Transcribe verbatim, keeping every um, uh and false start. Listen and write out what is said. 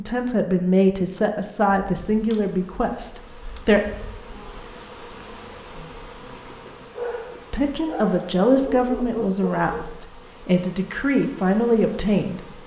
Attempts had been made to set aside the singular bequest. Their attention of a jealous government was aroused, and a decree finally obtained,